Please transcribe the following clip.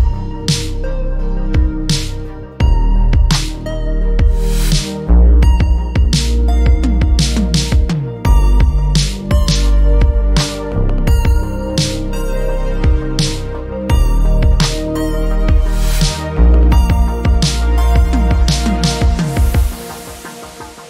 (no speech)